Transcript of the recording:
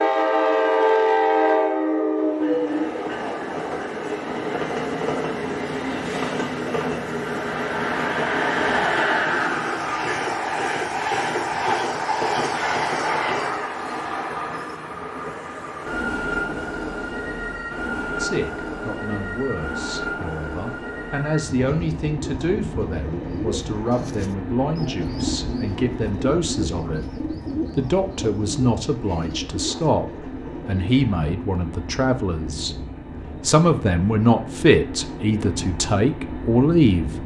Sick got no worse, however, and as the only thing to do for them was to rub them with lime juice and give them doses of it, the doctor was not obliged to stop, and he made one of the travellers. Some of them were not fit either to take or leave,